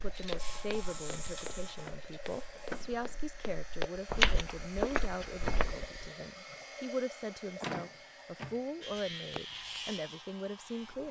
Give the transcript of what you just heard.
put the most favorable interpretation on people, Sviazhsky's character would have presented no doubt or difficulty to him. He would have said to himself, a fool or a knave, and everything would have seemed clear.